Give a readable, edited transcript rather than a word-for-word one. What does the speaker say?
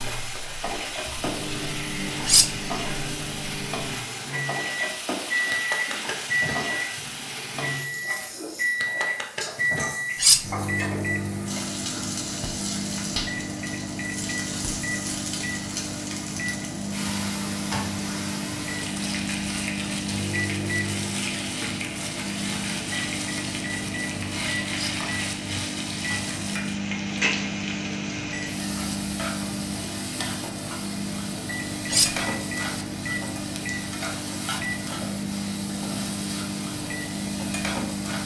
(no speech)